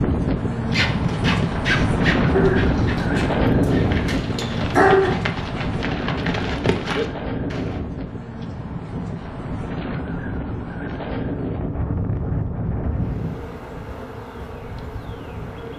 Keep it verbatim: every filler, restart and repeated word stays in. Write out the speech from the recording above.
(no speech)